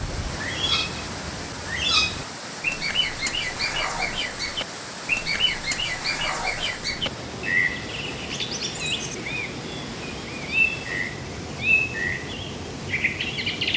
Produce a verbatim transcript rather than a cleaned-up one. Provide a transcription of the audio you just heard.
(no speech)